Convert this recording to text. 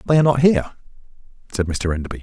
They are not here, said Mr. Enderby.